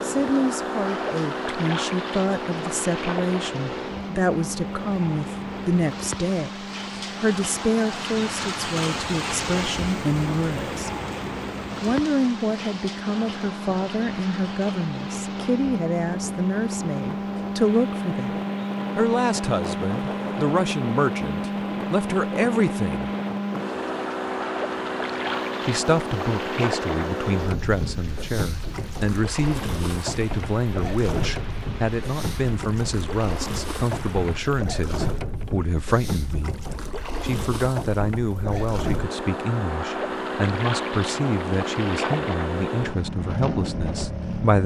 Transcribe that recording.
Sydney's heart ached when she thought of the separation that was to come with the next day. Her despair forced its way to expression in words. Wondering what had become of her father and her governess, Kitty had asked the nursemaid to look for them. Her last husband, the Russian merchant, left her everything. She stuffed a book hastily between her dress and the chair, and received me in a state of languor which, had it not been for Mrs. Rust's comfortable assurances, would have frightened me. She forgot that I knew how well she could speak English, and must perceive that she was hampering the interest of her helplessness by